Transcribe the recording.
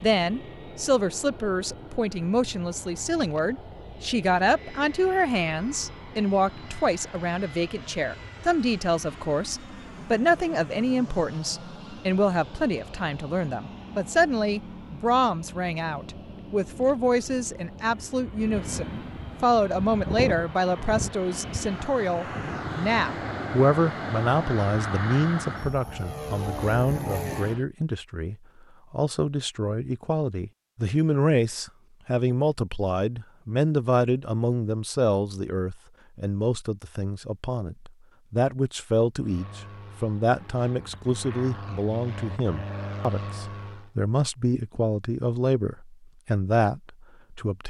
Then, silver slippers pointing motionlessly ceilingward, she got up onto her hands and walked twice around a vacant chair. Some details, of course, but nothing of any importance, and we'll have plenty of time to learn them. But suddenly, Brahms rang out, with 4 voices in absolute unison, followed a moment later by Lepresto's stentorial "Now." Whoever monopolized the means of production on the ground of greater industry also destroyed equality. The human race, having multiplied, men divided among themselves the earth and most of the things upon it. That which fell to each, from that time exclusively belonged to him. Products. There must be equality of labor, and that, to obtain